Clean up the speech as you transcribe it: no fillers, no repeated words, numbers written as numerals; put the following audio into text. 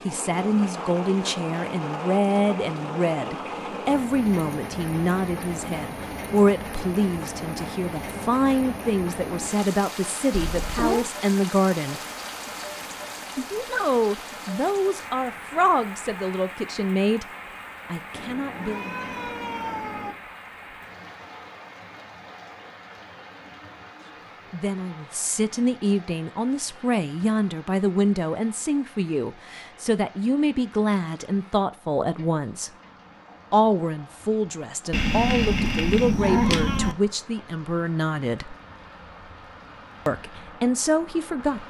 He sat in his golden chair and read. Every moment he nodded his head, for it pleased him to hear the fine things that were said about the city, the palace, and the garden. "No, those are frogs," said the little kitchen maid. "I cannot build..." "Then I will sit in the evening on the spray yonder by the window and sing for you, so that you may be glad and thoughtful at once." All were in full dress, and all looked at the little gray bird, to which the emperor nodded. And so he forgot